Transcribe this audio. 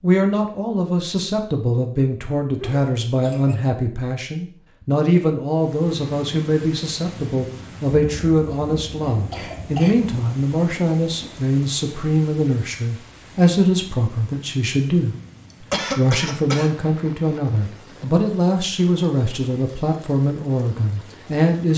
We are not all of us susceptible of being torn to tatters by an unhappy passion, not even all those of us who may be susceptible of a true and honest love. In the meantime the Marchioness reigns supreme in the nursery, as it is proper that she should do, rushing from one country to another. But at last she was arrested on a platform in Oregon, and is